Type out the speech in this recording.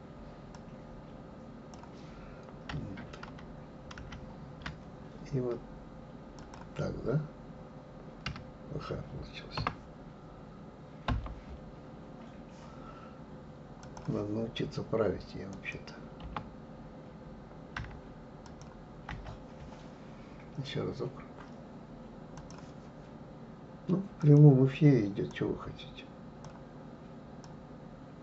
И вот так, да? Ага, получилось. Надо научиться править ее вообще-то. Еще разок. Ну, в прямом эфире идет, что вы хотите.